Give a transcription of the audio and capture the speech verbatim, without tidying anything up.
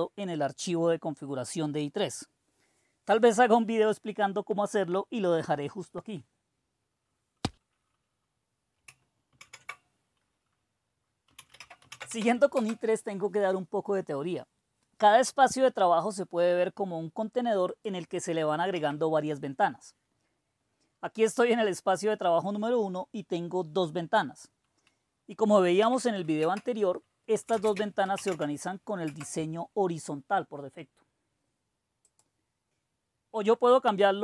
en el archivo de configuración de i tres. Tal vez haga un video explicando cómo hacerlo y lo dejaré justo aquí. Siguiendo con i tres tengo que dar un poco de teoría. Cada espacio de trabajo se puede ver como un contenedor en el que se le van agregando varias ventanas. Aquí estoy en el espacio de trabajo número uno y tengo dos ventanas. Y como veíamos en el video anterior, estas dos ventanas se organizan con el diseño horizontal por defecto. O yo puedo cambiarlo